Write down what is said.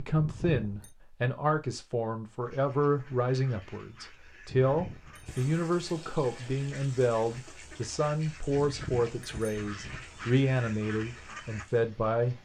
become thin, an arc is formed forever rising upwards, till, the universal cope being unveiled, the sun pours forth its rays, reanimated and fed by